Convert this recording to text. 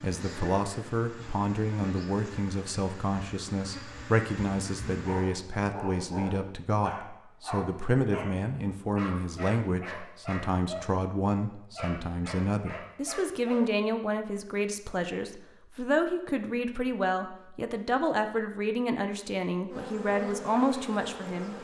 As the philosopher, pondering on the workings of self-consciousness, recognizes that various pathways lead up to God, so the primitive man, in forming his language, sometimes trod one, sometimes another. This was giving Daniel one of his greatest pleasures, for though he could read pretty well, yet the double effort of reading and understanding what he read was almost too much for him.